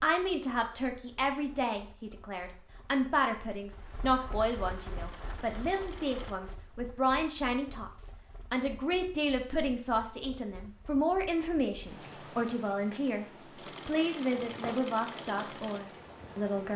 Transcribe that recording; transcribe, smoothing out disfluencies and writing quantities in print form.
"I mean to have turkey every day," he declared, "and batter puddings, not boiled ones, you know, but little baked ones with brown shiny tops, and a great deal of pudding sauce to eat on them." For more information or to volunteer, please visit LibriVox.org. Little girl.